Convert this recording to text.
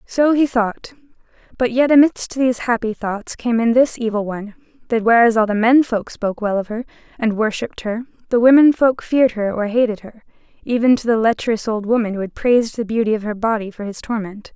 So he thought. But yet amidst these happy thoughts came in this evil one, that whereas all the men folk spoke well of her, and worshipped her, the women folk feared her or hated her, even to the lecherous old woman who had praised the beauty of her body for his torment.